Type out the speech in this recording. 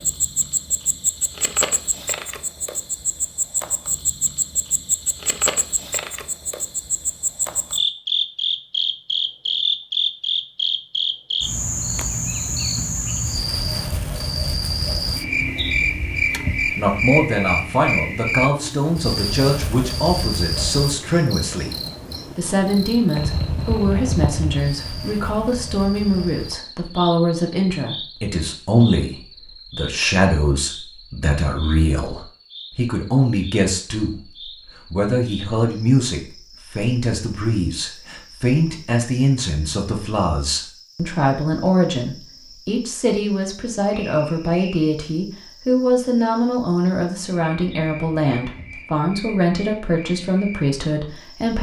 Not more than are final the carved stones of the church which offers it so strenuously. The 7 demons, who were his messengers, recall the stormy Maruts, the followers of Indra. It is only the shadows that are real. He could only guess too, whether he heard music faint as the breeze, faint as the incense of the flowers. Tribal in origin, each city was presided over by a deity who was the nominal owner of the surrounding arable land. Farms were rented or purchased from the priesthood, and